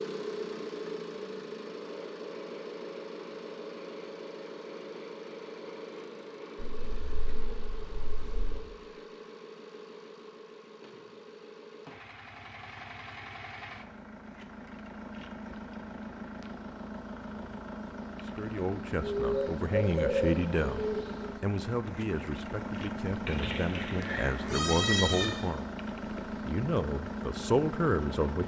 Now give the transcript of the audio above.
Sturdy old chestnut overhanging a shady dell, and was held to be as respectably kept an establishment as there was in the whole farm. You know, the sole terms on which